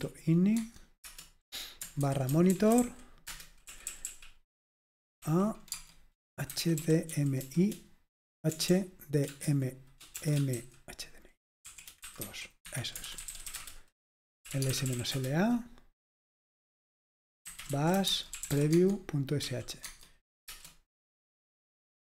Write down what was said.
ini /monitor a HDMI 2. Eso es. ls-la bash preview.sh.